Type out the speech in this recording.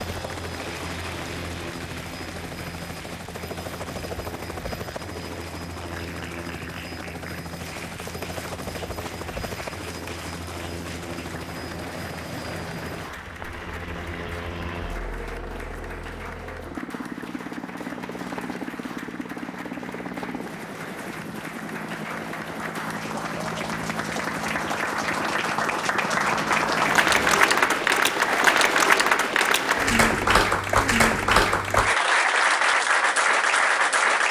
(no speech)